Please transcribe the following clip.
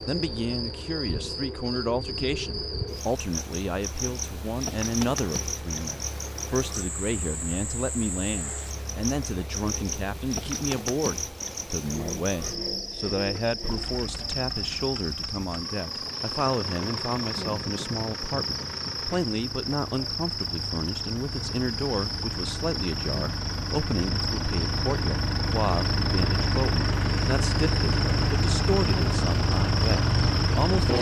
Then began a curious three-cornered altercation. Alternately, I appealed to one and another of the three men. First to the gray-haired man to let me land, and then to the drunken captain to keep me aboard. Took me away, so that I had perforce to tap his shoulder to come on deck. I followed him and found myself in a small apartment, plainly but not uncomfortably furnished, and with its inner door, which was slightly ajar, opening into a paved courtyard. Suave and bandaged boatman, not stiffly, but distorted in some odd way, almost